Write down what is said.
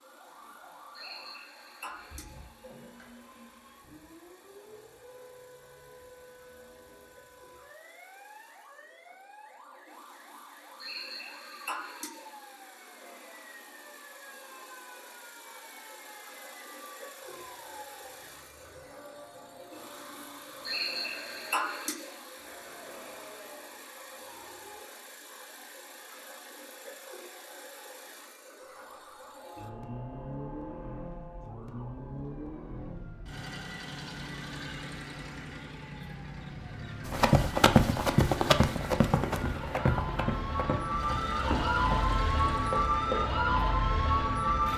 (no speech)